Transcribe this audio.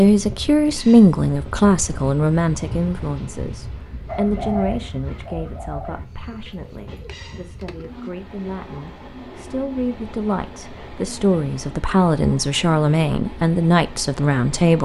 There is a curious mingling of classical and romantic influences, and the generation which gave itself up passionately to the study of Greek and Latin still read with delight the stories of the paladins of Charlemagne and the knights of the Round Table.